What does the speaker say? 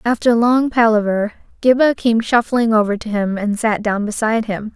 After a long palaver, Giba came shuffling over to him and sat down beside him.